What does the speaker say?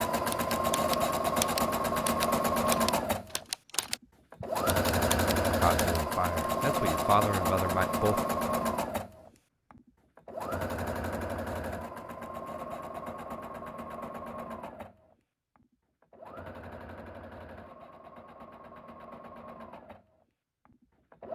Fire. That's what your father and mother might both.